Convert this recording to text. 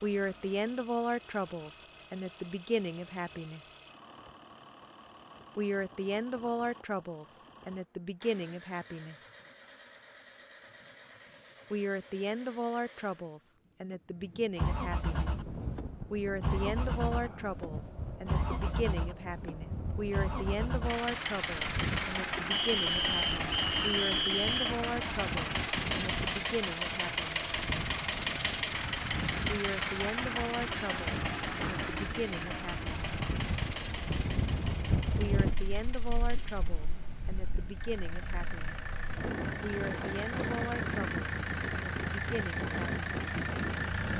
We are at the end of all our troubles and at the beginning of happiness. We are at the end of all our troubles and at the beginning of happiness. We are at the end of all our troubles and at the beginning of happiness. We are at the end of all our troubles and at the beginning of happiness. We are at the end of all our troubles and at the beginning of happiness. We are at the end of all our troubles and at the beginning of happiness. We are at the end of all our troubles and at the beginning of happiness. We are at the end of all our troubles and at the beginning of happiness. We are at the end of all our troubles and at the beginning of happiness.